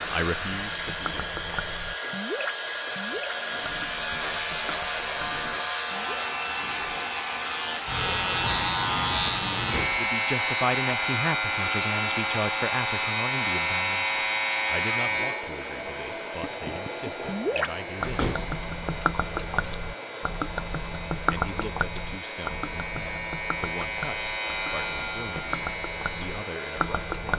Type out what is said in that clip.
I refuse to do that. Would be justified in asking half as much again as we charge for African or Indian diamonds. I did not want to agree to this, but they insisted, and I gave in. And he looked at the two stones in his hand, the one cut, sparkling brilliantly, the other in a rough state.